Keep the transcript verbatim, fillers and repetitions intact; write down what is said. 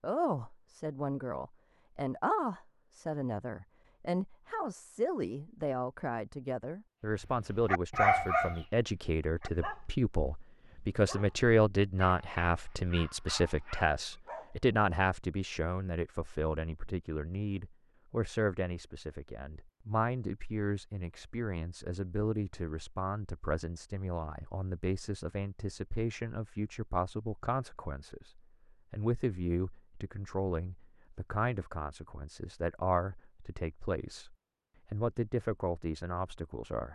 "Oh," said one girl, and "Ah," said another, and "How silly," they all cried together. The responsibility was transferred from the educator to the pupil because the material did not have to meet specific tests. It did not have to be shown that it fulfilled any particular need or served any specific end. Mind appears in experience as ability to respond to present stimuli on the basis of anticipation of future possible consequences, and with a view to controlling the kind of consequences that are to take place, and what the difficulties and obstacles are.